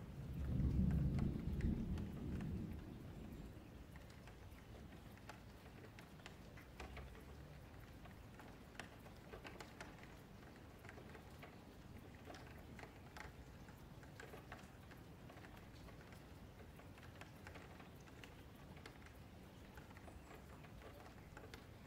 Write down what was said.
(no speech)